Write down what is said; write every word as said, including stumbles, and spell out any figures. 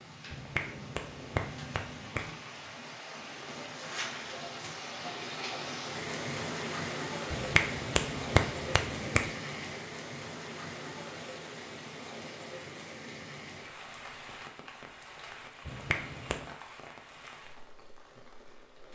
(no speech)